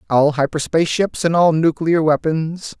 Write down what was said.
all hyperspaceships and all nuclear weapons